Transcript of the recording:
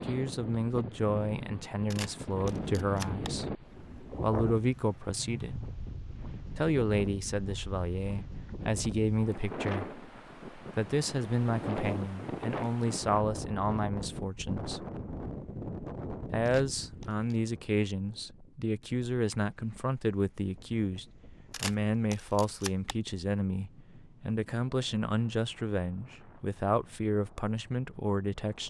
Tears of mingled joy and tenderness flowed to her eyes, while Ludovico proceeded. "Tell your lady," said the Chevalier, as he gave me the picture, "that this has been my companion, and only solace in all my misfortunes. As, on these occasions, the accuser is not confronted with the accused, a man may falsely impeach his enemy, and accomplish an unjust revenge, without fear of punishment or detection.